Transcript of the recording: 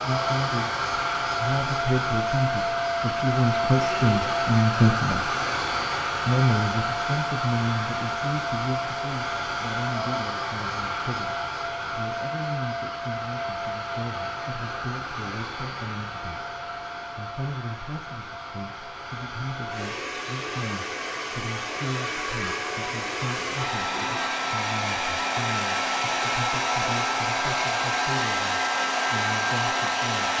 Okay. I have prepared for attention that she seems quite sweet and insensible. Normally, this offensive man that refused to yield to grief that only did what it could was pity. By every means that seemed likely to restore her, it was directly wasteful and inefficacious. In front of it impulsively to speak, she becomes as yet lukewarm to those serious points which are so interested in humanity. Such the tempest produced by the forces of fatalism and the exhausted feelings